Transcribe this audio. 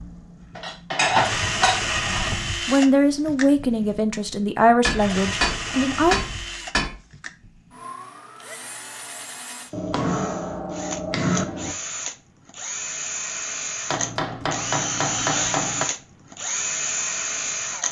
When there is an awakening of interest in the Irish language and in art.